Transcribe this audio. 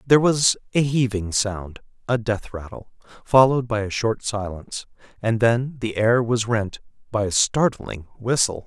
There was a heaving sound, a death rattle, followed by a short silence, and then the air was rent by a startling whistle.